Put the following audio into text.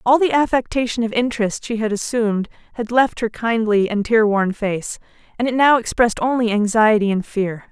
All the affectation of interest she had assumed had left her kindly and tear-worn face, and it now expressed only anxiety and fear.